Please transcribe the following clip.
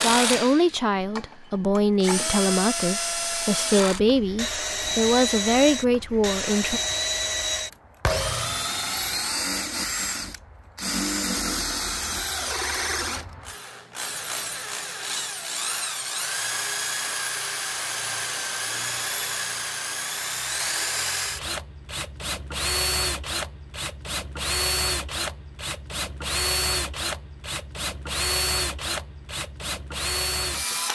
While the only child, a boy named Telemachus, was still a baby, there was a very great war in